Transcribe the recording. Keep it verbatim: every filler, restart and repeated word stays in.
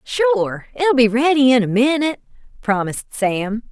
"Sure, it'll be ready in a minute," promised Sam.